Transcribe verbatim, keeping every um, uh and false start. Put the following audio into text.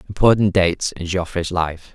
Important dates in Joffrey's life.